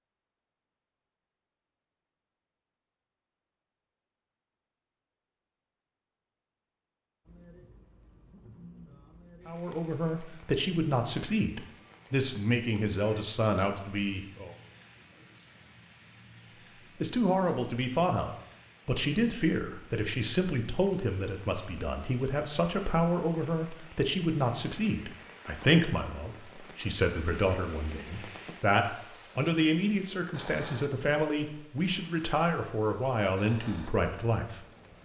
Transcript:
Power over her that she would not succeed. This making his eldest son out to be... is too horrible to be thought of. But she did fear that if she simply told him that it must be done, he would have such a power over her that she would not succeed. I think, my love, she said to her daughter one day, that, under the immediate circumstances of the family, we should retire for a while into private life.